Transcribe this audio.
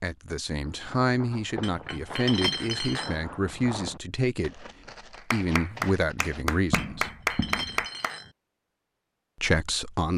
At the same time, he should not be offended if his bank refuses to take it, even without giving reasons. Checks on